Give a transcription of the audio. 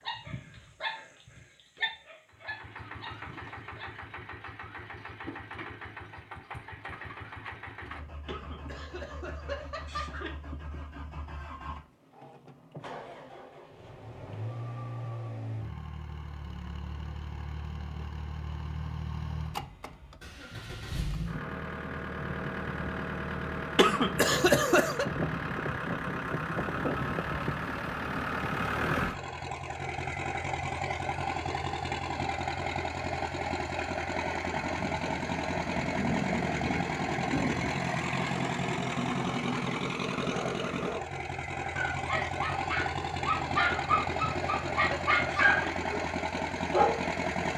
(no speech)